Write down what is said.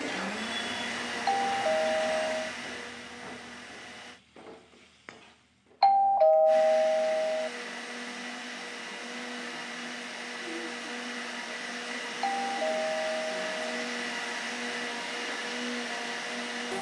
(no speech)